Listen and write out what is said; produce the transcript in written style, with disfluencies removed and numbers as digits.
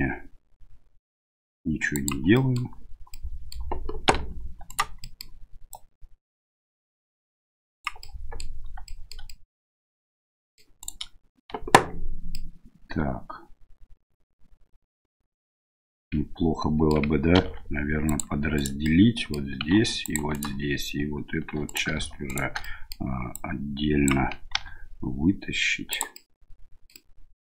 Ничего не делаем. Так. Неплохо было бы, да, наверное, подразделить вот здесь и вот здесь. И вот эту вот часть уже отдельно вытащить.